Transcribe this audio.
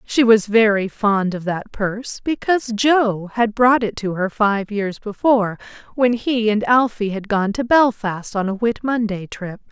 She was very fond of that purse because Joe had brought it to her 5 years before, when he and Alfie had gone to Belfast on a Whit Monday trip.